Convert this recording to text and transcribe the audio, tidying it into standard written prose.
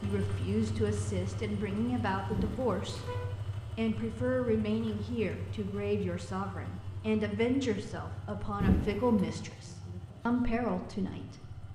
refuse to assist in bringing about the divorce, and prefer remaining here to brave your sovereign and avenge yourself upon a fickle mistress. Some peril tonight.